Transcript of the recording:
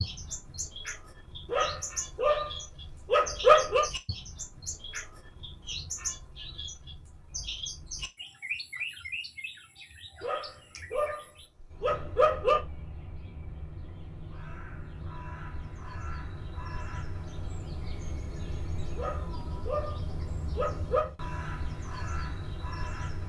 (no speech)